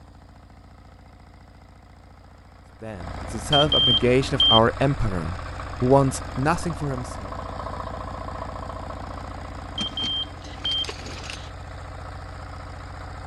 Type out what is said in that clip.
Then it's the self-abnegation of our emperor, who wants nothing for himself.